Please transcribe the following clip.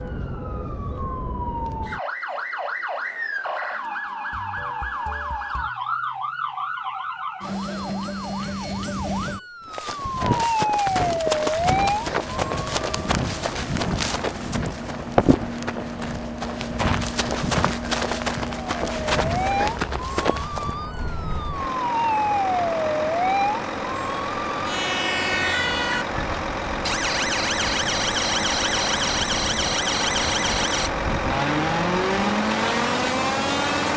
(no speech)